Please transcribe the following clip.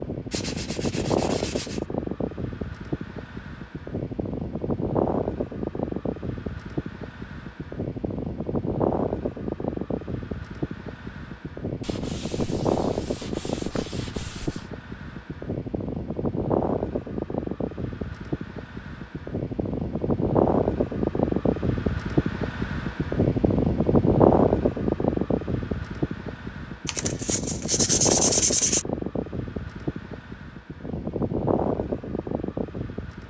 (no speech)